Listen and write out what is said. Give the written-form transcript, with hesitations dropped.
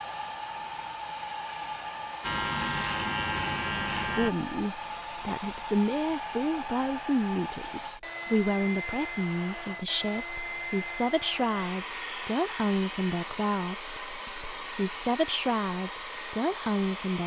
Warning that it's a mere 4,000 meters. We were in the presence of the ship whose severed shreds still hung from their clasps.